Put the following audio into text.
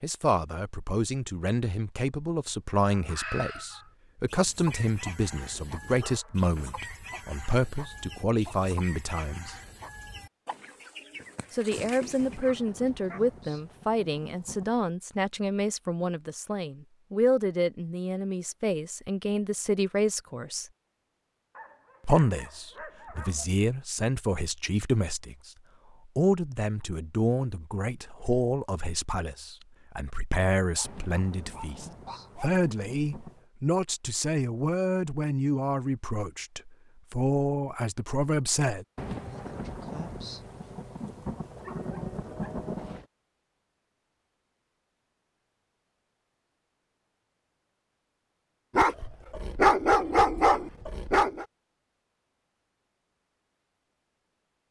His father, proposing to render him capable of supplying his place, accustomed him to business of the greatest moment, on purpose to qualify him betimes. So the Arabs and the Persians entered with them, fighting, and Sidon, snatching a mace from one of the slain, wielded it in the enemy's face and gained the city racecourse. Upon this, the vizier sent for his chief domestics, ordered them to adorn the great hall of his palace, and prepare a splendid feast. Thirdly, not to say a word when you are reproached, for, as the proverb said,